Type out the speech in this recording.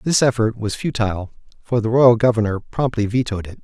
This effort was futile, for the royal governor promptly vetoed it.